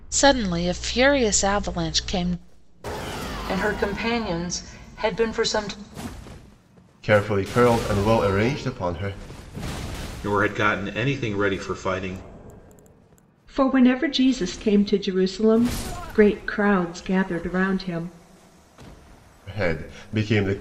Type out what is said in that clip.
Suddenly a furious avalanche came, and her companions had been for some time carefully curled and well arranged upon her, nor had gotten anything ready for fighting. For whenever Jesus came to Jerusalem, great crowds gathered around him. Her head became the